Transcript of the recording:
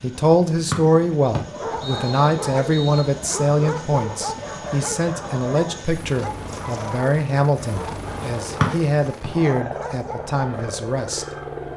He told his story well, with an eye to every one of its salient points. He sent an alleged picture of Barry Hamilton as he had appeared at the time of his arrest.